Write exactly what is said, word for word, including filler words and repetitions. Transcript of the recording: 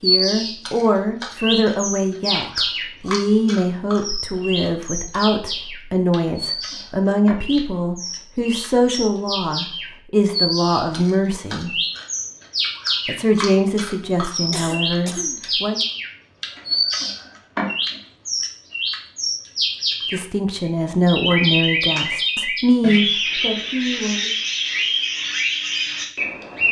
Here, or further away yet, we may hope to live without annoyance among a people whose social law is the law of mercy. At Sir James's suggestion, however, what distinction as no ordinary guest means that he will